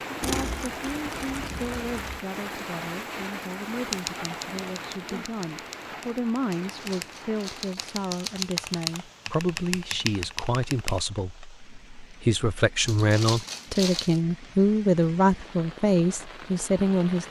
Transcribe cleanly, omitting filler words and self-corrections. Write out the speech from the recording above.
As the three teams still lived gathered together and held a meeting to consider what should be done, for their minds were filled with sorrow and dismay. Probably she is quite impossible, his reflection ran on. To the king, who with a wrathful face was sitting on his